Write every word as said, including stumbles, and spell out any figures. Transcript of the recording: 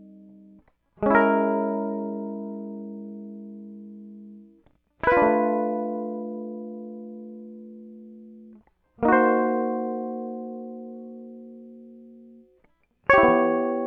(no speech)